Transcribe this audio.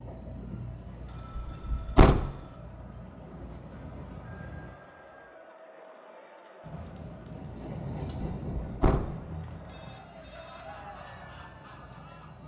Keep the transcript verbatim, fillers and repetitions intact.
(no speech)